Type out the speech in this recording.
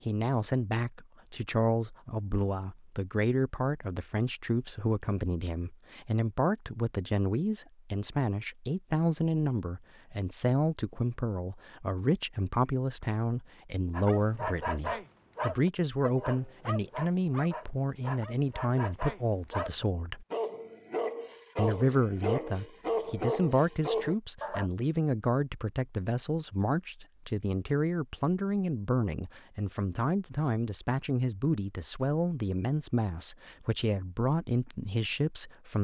He now sent back to Charles of Blois the greater part of the French troops who accompanied him, and embarked with the Genoese and Spanish, 8,000 in number, and sailed to Quimperle, a rich and populous town in Lower Brittany. The breaches were open, and the enemy might pour in at any time and put all to the sword. In the river Lieta, he disembarked his troops, and leaving a guard to protect the vessels, marched to the interior, plundering and burning, and from time to time dispatching his booty to swell the immense mass which he had brought in his ships from